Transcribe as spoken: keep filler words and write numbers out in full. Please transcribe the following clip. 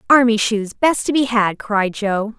"Army shoes, best to be had," cried Joe.